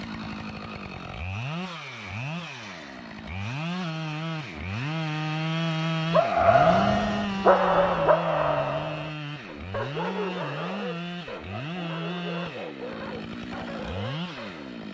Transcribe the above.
(no speech)